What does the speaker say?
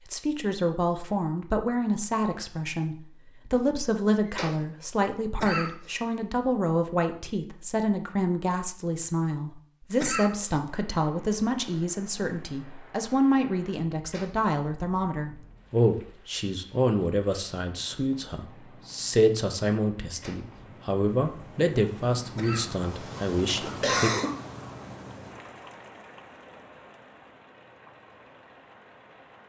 Its features are well formed, but wearing a sad expression the lips of livid colour, slightly parted, showing a double row of white teeth, set in a grim, ghastly smile. This Zeb Stump could tell with as much ease and certainty as one might read the index of a dial or thermometer. "Oh, she's on whatever side suits her," said Sir Simon testily. "However, let the first will stand. I wish